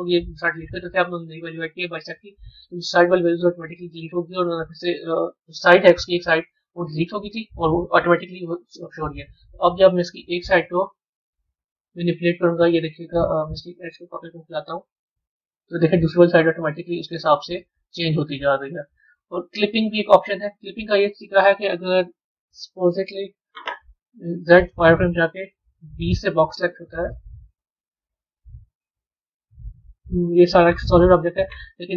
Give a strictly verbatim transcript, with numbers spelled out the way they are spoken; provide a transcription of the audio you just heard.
ये start delete करते थे, आप नई वैल्यू ऐड किए बाई सेट की, तो साइट वाली वैल्यूज ऑटोमेटिकली डिलीट होगी और फिर से साइट है उसकी एक साइड वो डिलीट होगी थी और वो ऑटोमेटिकली शो हो गया। अब जब मैं इसकी एक साइड को मैनिपुलेट करूंगा, ये देखिएगा मैं इसकी एज को पकड़ कर खिलाता हूँ, तो देखिए दूसरी वाली साइड ऑटोमेटिकली उसके हिसाब से चेंज होती जा रही है। और क्लिपिंग भी एक ऑप्शन है। क्लिपिंग का ये तरीका है कि अगर सपोजिटली जेड वायरफ्रेम जाके बी से बॉक्स सेलेक्ट होता है, ये सारा सॉलिड ऑब्जेक्ट है, लेकिन